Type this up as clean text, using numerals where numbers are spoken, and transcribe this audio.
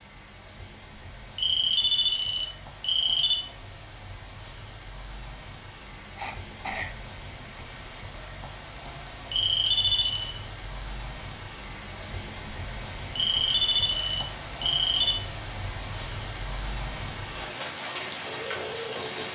(no speech)